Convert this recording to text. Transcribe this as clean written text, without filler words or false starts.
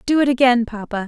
Do it again, Papa.